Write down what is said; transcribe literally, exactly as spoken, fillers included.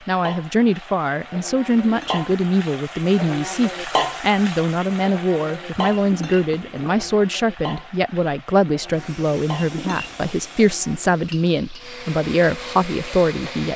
Now I have journeyed far, and sojourned much in good and evil with the maiden ye seek, and, though not a man of war, with my loins girded, and my sword sharpened, yet would I gladly strike a blow in her behalf by his fierce and savage mien, and by the air of haughty authority he yet